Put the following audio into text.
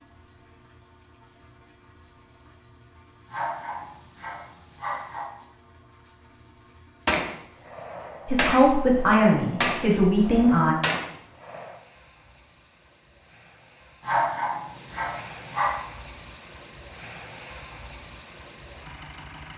His health with irony, his weeping eye.